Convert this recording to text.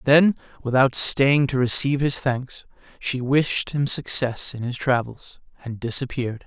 Then, without staying to receive his thanks, she wished him success in his travels and disappeared.